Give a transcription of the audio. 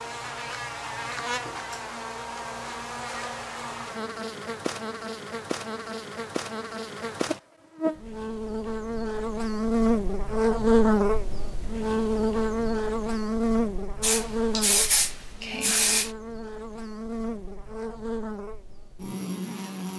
(no speech)